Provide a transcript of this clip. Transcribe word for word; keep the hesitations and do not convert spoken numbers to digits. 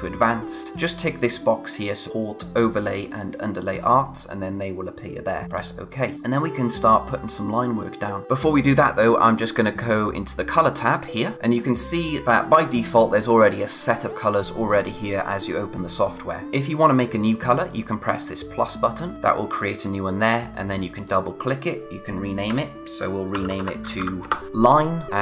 Advanced, just tick this box here, support overlay and underlay art, and then they will appear there. Press OK, and then we can start putting some line work down. Before we do that though, I'm just going to go into the color tab here, and you can see that by default there's already a set of colors already here as you open the software. If you want to make a new color, you can press this plus button, that will create a new one there, and then you can double click it, you can rename it, so we'll rename it to line,